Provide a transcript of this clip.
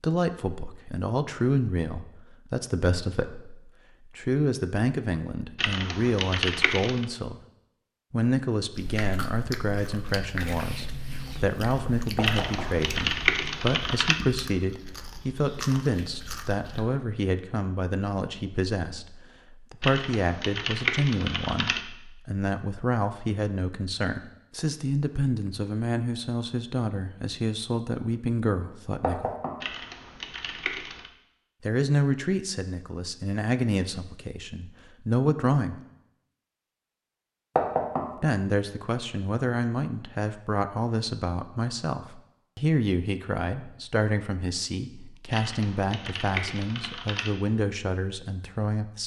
Delightful book, and all true and real. That's the best of it. True as the Bank of England, and real as its gold and silver. When Nicholas began, Arthur Gride's impression was that Ralph Nickleby had betrayed him, but as he proceeded, he felt convinced that, however he had come by the knowledge he possessed, the part he acted was a genuine one, and that with Ralph he had no concern. "This is the independence of a man who sells his daughter, as he has sold that weeping girl," thought Nicholl. "There is no retreat," said Nicholas, in an agony of supplication. "No withdrawing. Then there's the question whether I mightn't have brought all this about myself." "I hear you," he cried, starting from his seat, casting back the fastenings of the window shutters and throwing up the